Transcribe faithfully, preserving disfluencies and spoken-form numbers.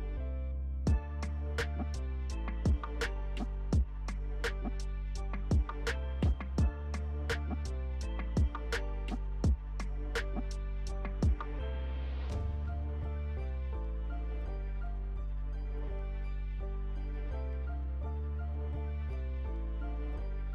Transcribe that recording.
(no speech)